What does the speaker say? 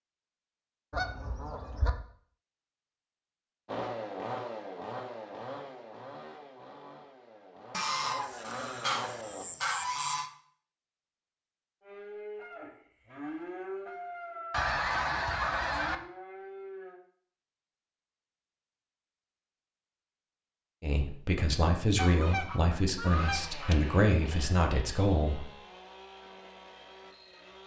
Because life is real, life is earnest, and the grave is not its goal.